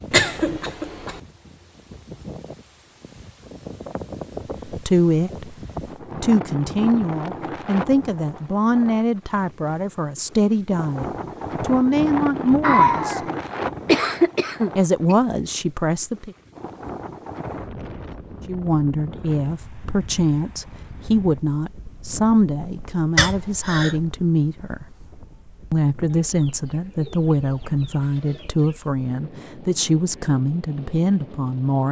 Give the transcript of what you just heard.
to it, to continual, and think of that blonde-netted typewriter for a steady dial, to a man like Morris. As it was, she pressed the picture. She wondered if, perchance, he would not some day come out of his hiding to meet her. After this incident that the widow confided to a friend that she was coming to depend upon Morris